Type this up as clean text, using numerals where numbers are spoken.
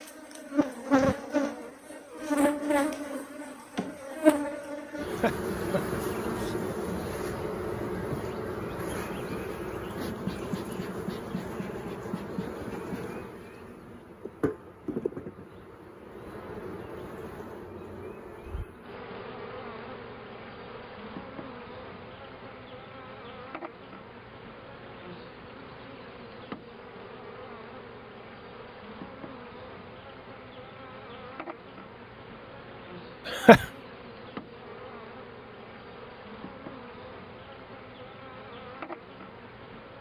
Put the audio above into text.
(no speech)